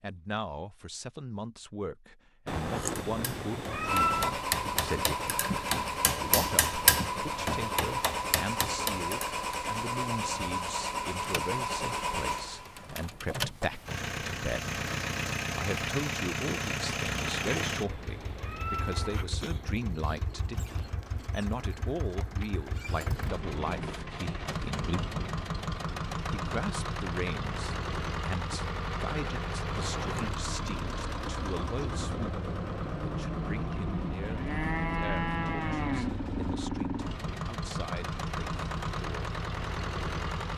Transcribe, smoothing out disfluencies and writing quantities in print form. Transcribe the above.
And now for 7 months' work, and not one good view, said Dickie. Got up, put Tinker and the seal and the moon seeds into a very safe place, and crept back to bed. I have told you all these things very shortly, because they were so dreamlike to Dickie, and not at all real like the double life he had in Bluebeard. He grasped the reins and guided the strange steed to a low swoop that should bring him near the air torches in the street outside the great door.